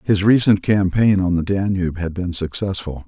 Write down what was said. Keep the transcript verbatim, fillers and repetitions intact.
His recent campaign on the Danube had been successful.